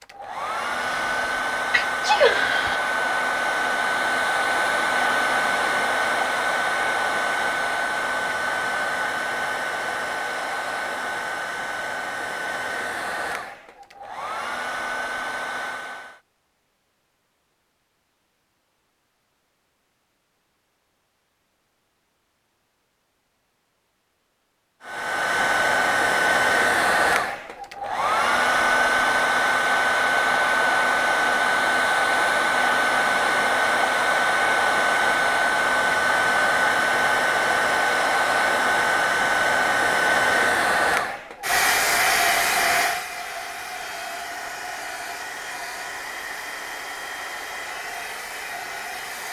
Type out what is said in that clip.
(no speech)